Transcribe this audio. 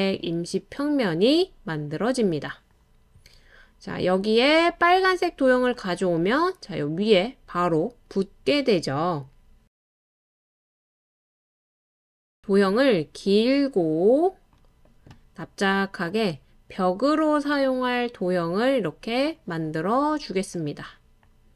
임시평면이 만들어집니다. 자, 여기에 빨간색 도형을 가져오면 자, 여기 위에 바로 붙게 되죠. 도형을 길고 납작하게 벽으로 사용할 도형을 이렇게 만들어 주겠습니다.